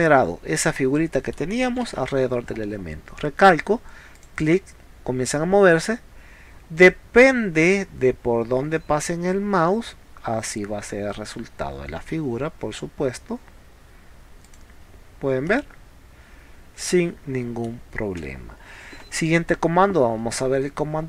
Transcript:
generado esa figurita que teníamos alrededor del elemento. Recalco, clic, comienzan a moverse. Depende de por dónde pasen el mouse, así va a ser el resultado de la figura, por supuesto. Pueden ver, sin ningún problema. Siguiente comando, vamos a ver el comando